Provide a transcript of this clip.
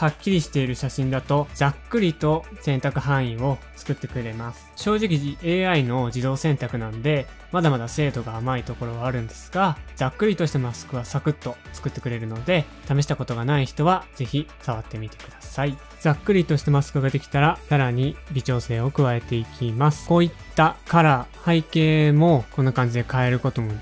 はっきりしている写真だとざっくりと選択範囲を作ってくれます。正直 AI の自動選択なんでまだまだ精度が甘いところはあるんですが、ざっくりとしたマスクはサクッと作ってくれるので、試したことがない人はぜひ触ってみてください。ざっくりとしたマスクができたらさらに微調整を加えていきます。こういったカラー、背景もこんな感じで変えることも